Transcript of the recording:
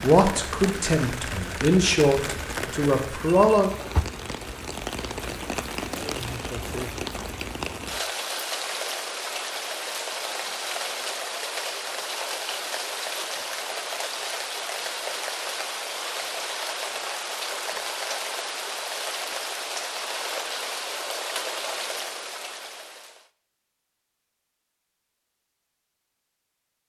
What could tempt her, in short, to a prologue?